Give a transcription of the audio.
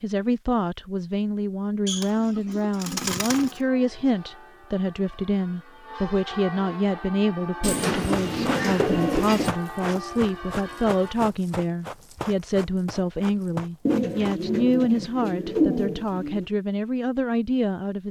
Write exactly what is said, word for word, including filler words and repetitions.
His every thought was vainly wandering round and round the one curious hint that had drifted in, but which he had not yet been able to put into words. How could he possibly fall asleep with that fellow talking there? He had said to himself angrily, yet knew in his heart that their talk had driven every other idea out of his